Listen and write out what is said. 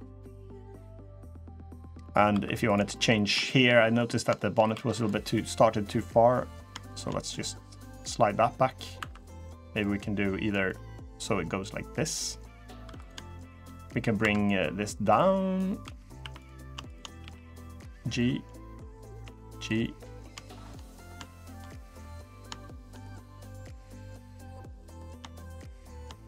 And if you wanted to change here, I noticed that the bonnet was a little bit started too far. So let's just slide that back. Maybe we can do either so it goes like this. We can bring this down. G.